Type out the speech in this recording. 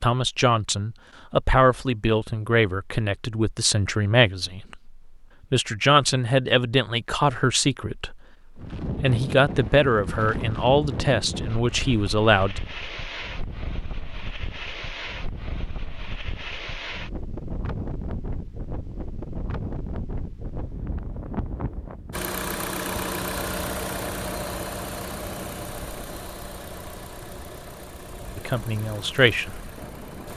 Thomas Johnson, a powerfully built engraver connected with the Century magazine. Mr. Johnson had evidently caught her secret, and he got the better of her in all the tests in which he was allowed. Accompanying illustration.